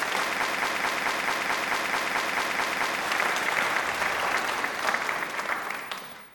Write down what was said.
(no speech)